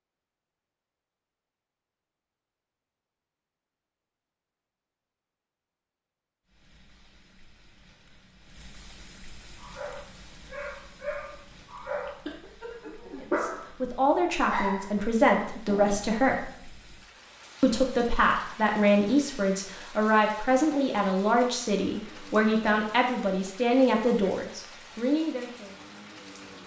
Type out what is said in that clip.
With all their trappings and present the rest to her, who took the path that ran eastwards, arrived presently at a large city, where he found everybody standing at the doors, wringing their hands.